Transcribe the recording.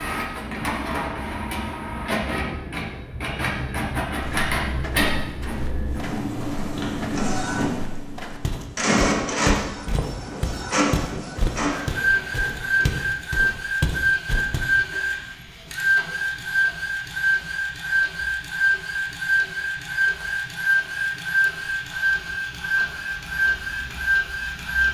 (no speech)